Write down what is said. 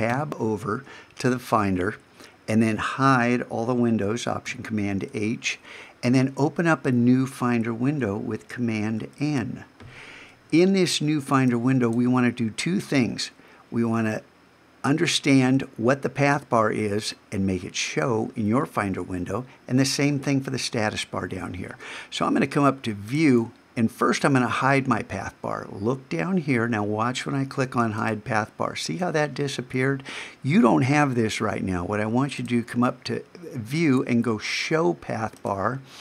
tab over to the Finder and then hide all the windows, Option Command H, and then open up a new Finder window with Command N. In this new Finder window, we want to do two things. We want to understand what the path bar is and make it show in your Finder window, and the same thing for the status bar down here. So I'm going to come up to View, and first I'm going to hide my path bar. Look down here. Now watch when I click on Hide Path Bar. See how that disappeared? You don't have this right now. What I want you to do, come up to View and go Show Path Bar,